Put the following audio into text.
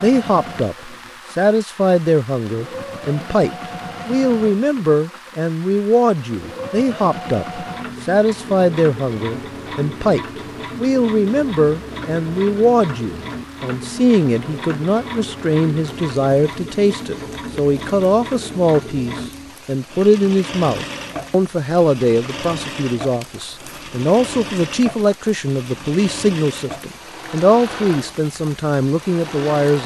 They hopped up, satisfied their hunger, and piped, "We'll remember and reward you." They hopped up, satisfied their hunger, and piped, "We'll remember and reward you." On seeing it, he could not restrain his desire to taste it, so he cut off a small piece and put it in his mouth. Phoned for Halliday of the prosecutor's office, and also for the chief electrician of the police signal system, and all three spent some time looking at the wires